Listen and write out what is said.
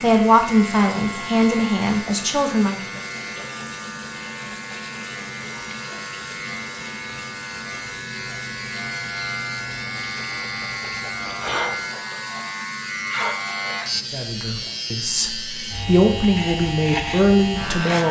They had walked in silence, hand in hand, as children might. The opening will be made early tomorrow.